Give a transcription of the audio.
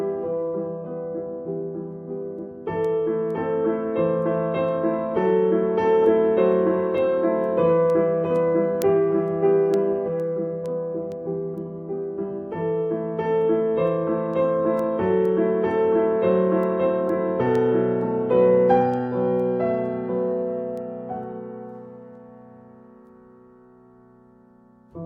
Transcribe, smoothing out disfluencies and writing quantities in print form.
(no speech)